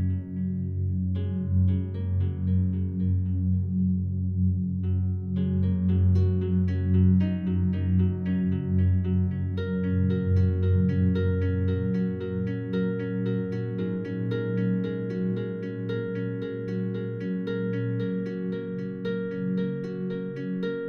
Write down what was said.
(no speech)